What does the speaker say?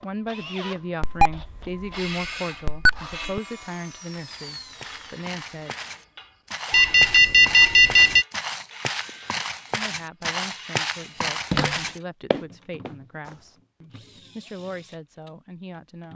Won by the beauty of the offering, Daisy grew more cordial, and proposed retiring to the nursery, but Nan said, her hat by one string till it broke, and she left it to its fate on the grass. Mr. Lorry said so, and he ought to know.